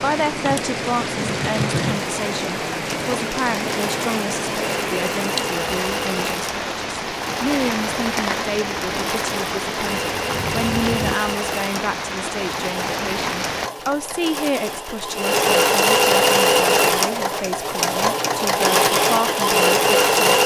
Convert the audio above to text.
By their furtive glances and earnest conversation, it was apparent that they strongly suspected the identity of the Angels. Miriam was thinking that David would be bitterly disappointed when he knew that Anne was going back to the States during vacation. "Oh, see here," expostulated her face crying. Two girls were far from being fit to